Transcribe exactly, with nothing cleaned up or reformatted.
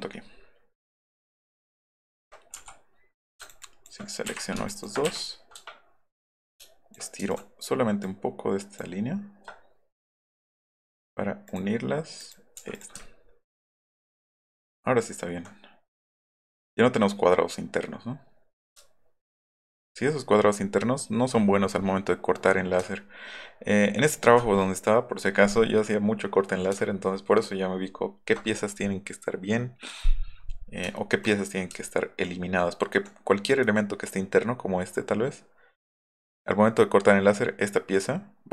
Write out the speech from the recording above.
aquí. Sí, selecciono estos dos. Estiro solamente un poco de esta línea para unirlas. Ahora sí está bien. Ya no tenemos cuadrados internos, ¿no? Sí, esos cuadrados internos no son buenos al momento de cortar en láser. Eh, en este trabajo donde estaba, por si acaso, yo hacía mucho corte en láser, entonces por eso ya me ubico qué piezas tienen que estar bien eh, o qué piezas tienen que estar eliminadas. Porque cualquier elemento que esté interno, como este tal vez, al momento de cortar en láser, esta pieza va